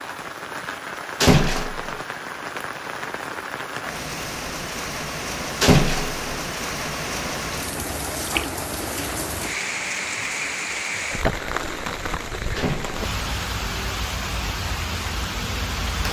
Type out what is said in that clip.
(no speech)